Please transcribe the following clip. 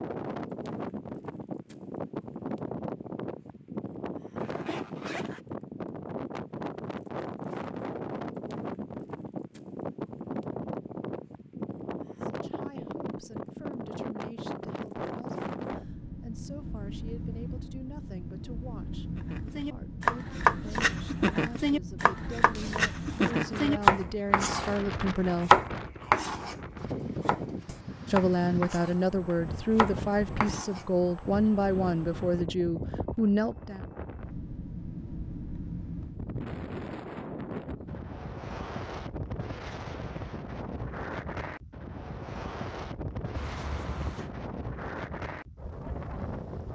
So far, she had been able to do nothing but to watch. Around the daring Scarlet Pimpernel. Chauvelin, without another word, threw the 5 pieces of gold one by one before the Jew, who knelt down.